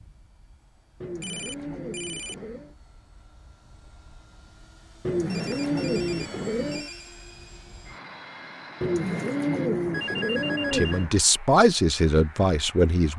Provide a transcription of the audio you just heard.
Tim and despises his advice when he's